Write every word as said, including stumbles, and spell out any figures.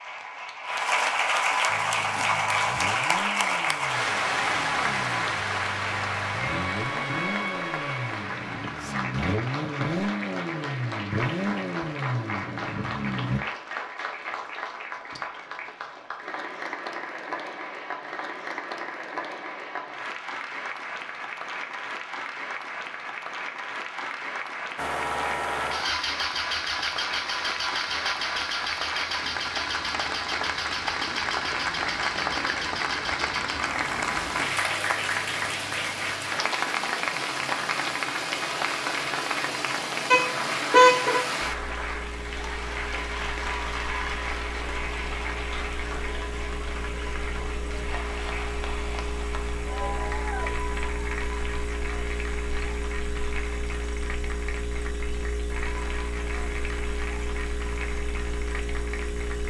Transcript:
(no speech)